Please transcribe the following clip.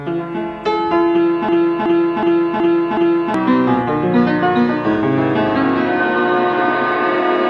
(no speech)